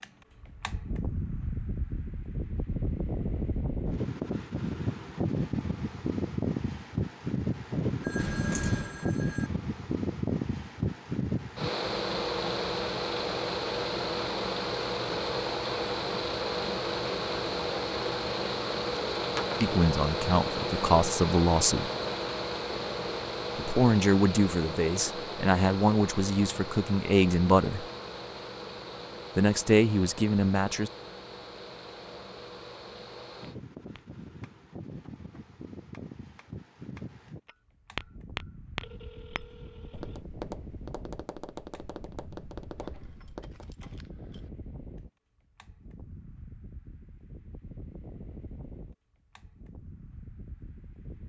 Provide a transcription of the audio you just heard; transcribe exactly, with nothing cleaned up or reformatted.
Sequins on account for the costs of the lawsuit. A porringer would do for the vase, and I had one which was used for cooking eggs and butter. The next day he was given a mattress.